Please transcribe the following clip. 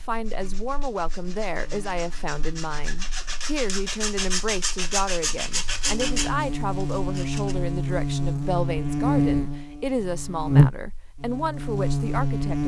find as warm a welcome there as I have found in mine." Here he turned and embraced his daughter again, and if his eye travelled over her shoulder in the direction of Belvane's garden, it is a small matter, and one for which the architect